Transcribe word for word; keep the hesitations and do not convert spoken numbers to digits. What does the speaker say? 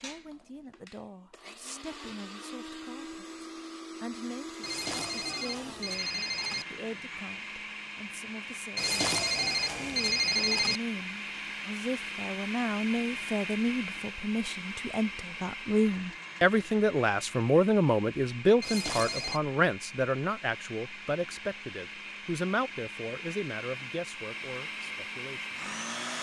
Joe went in at the door, stepping on the soft carpet, and noticed that the strange lady, the aide-de-camp, and some of the servants, who followed them in, as if there were now no further need for permission to enter that room. Everything that lasts for more than a moment is built in part upon rents that are not actual but expected, whose amount, therefore, is a matter of guesswork or speculation.